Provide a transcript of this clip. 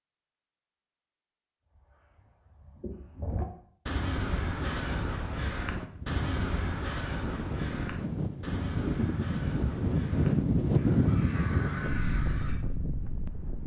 (no speech)